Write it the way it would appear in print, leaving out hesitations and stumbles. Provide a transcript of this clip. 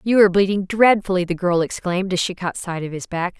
"You are bleeding dreadfully," the girl exclaimed as she caught sight of his back.